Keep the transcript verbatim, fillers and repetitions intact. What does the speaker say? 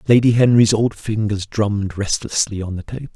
Lady Henry's old fingers drummed restlessly on the tape.